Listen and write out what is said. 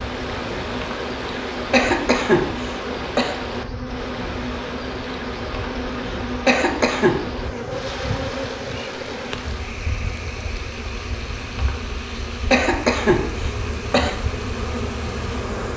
(no speech)